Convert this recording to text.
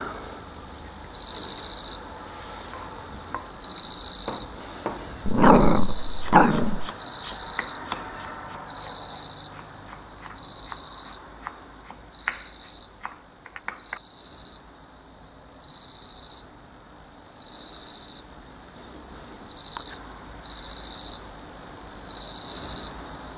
(no speech)